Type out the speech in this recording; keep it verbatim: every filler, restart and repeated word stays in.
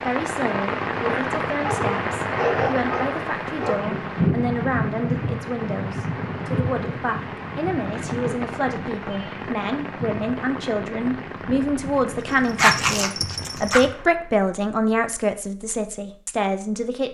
Very slowly, with little firm steps, he went by the factory door and then around under its windows to the wood at the back. In a minute he was in a flood of people, men, women and children, moving towards the canning factory, a big brick building on the outskirts of the city. Stairs into the kitchen.